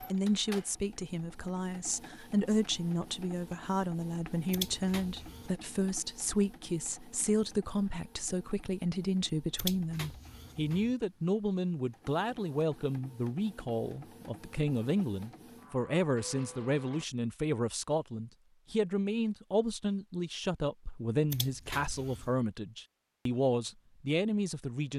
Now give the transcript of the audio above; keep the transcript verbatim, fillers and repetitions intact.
and then she would speak to him of Callias, and urge him not to be over hard on the lad when he returned. That first sweet kiss sealed the compact so quickly entered into between them. He knew that noblemen would gladly welcome the recall of the King of England, for ever since the revolution in favour of Scotland, he had remained obstinately shut up within his castle of Hermitage. He was, the enemies of the regent